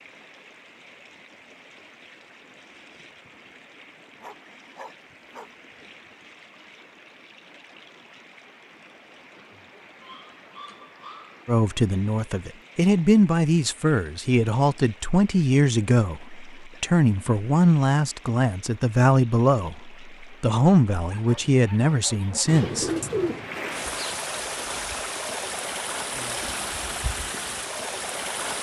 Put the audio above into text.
Drove to the north of it. It had been by these firs he had halted 20 years ago, turning for one last glance at the valley below, the home valley which he had never seen since.